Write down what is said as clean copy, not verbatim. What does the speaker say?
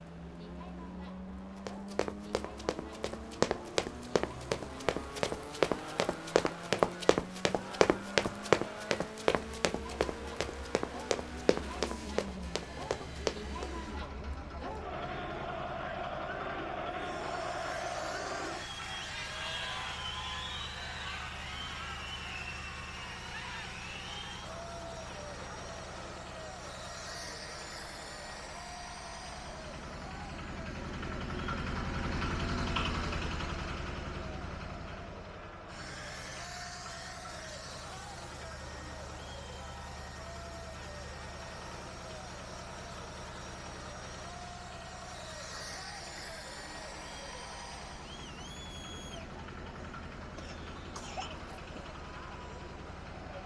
(no speech)